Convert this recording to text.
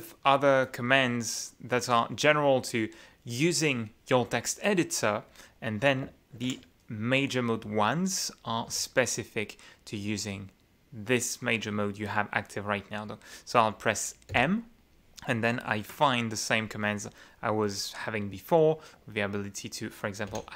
other commands that are general to using your text editor, and then the major mode ones are specific to using this major mode you have active right now though. So I'll press M, and then I find the same commands I was having before, with the ability to, for example,